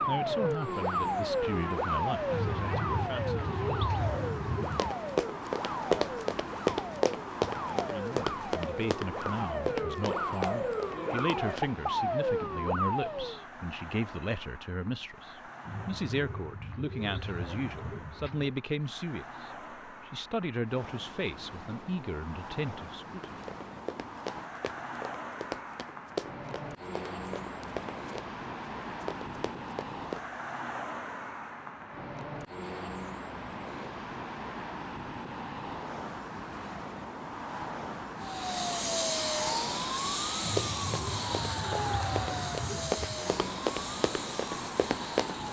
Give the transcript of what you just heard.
Now, it so happened at this period of my life that I took a fancy to Thursday. Very north, in the basin of canal, which was not far off. She laid her finger significantly on her lips, and she gave the letter to her mistress. Mrs. Eyrecourt, looking at her as usual, suddenly became serious. She studied her daughter's face with an eager and attentive scrutiny.